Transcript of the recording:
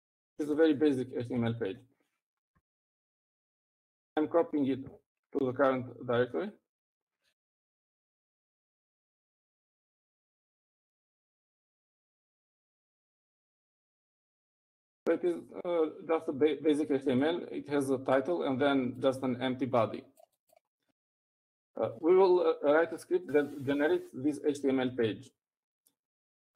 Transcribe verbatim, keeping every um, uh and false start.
It's a very basic H T M L page. I'm copying it to the current directory. It is uh, just a ba basic H T M L. It has a title and then just an empty body. Uh, we will uh, write a script that generates this H T M L page.